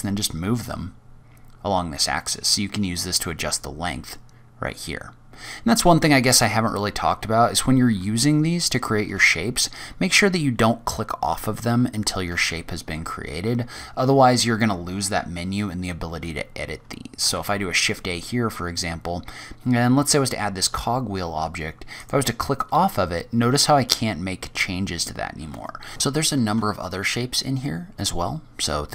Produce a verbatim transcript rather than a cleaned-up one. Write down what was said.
and then just move them along this axis. So you can use this to adjust the length right here. And that's one thing I guess I haven't really talked about, is when you're using these to create your shapes, make sure that you don't click off of them until your shape has been created. Otherwise, you're going to lose that menu and the ability to edit these. So if I do a Shift A here, for example, and let's say I was to add this cogwheel object, if I was to click off of it, notice how I can't make changes to that anymore. So there's a number of other shapes in here as well. So